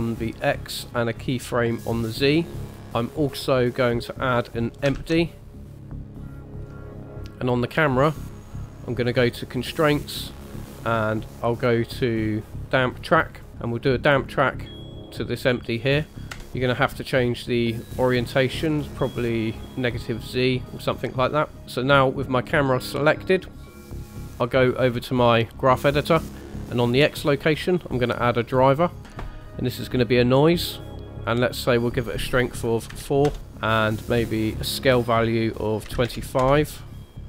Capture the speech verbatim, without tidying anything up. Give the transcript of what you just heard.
on the X and a keyframe on the Z. I'm also going to add an empty. And on the camera, I'm going to go to constraints and I'll go to damp track, and we'll do a damp track to this empty here. You're going to have to change the orientation, probably negative Z or something like that. So now with my camera selected, I'll go over to my graph editor, and on the X location I'm going to add a driver, and this is going to be a noise, and let's say we'll give it a strength of four and maybe a scale value of twenty-five.